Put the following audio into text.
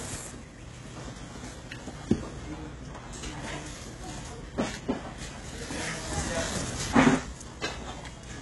(no speech)